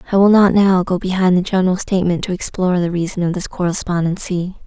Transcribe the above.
I will not now go behind the general statement to explore the reason of this correspondency.